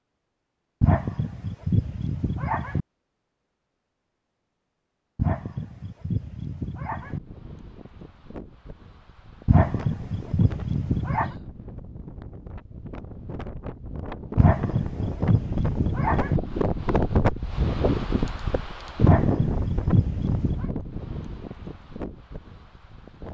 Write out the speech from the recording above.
(no speech)